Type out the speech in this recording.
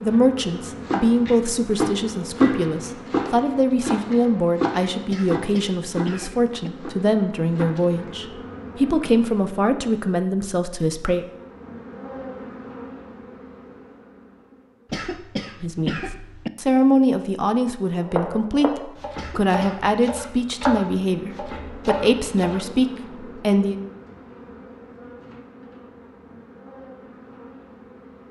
The merchants, being both superstitious and scrupulous, thought if they received me on board, I should be the occasion of some misfortune to them during their voyage. People came from afar to recommend themselves to his prayer. His means. Ceremony of the audience would have been complete, could I have added speech to my behavior. But apes never speak, and the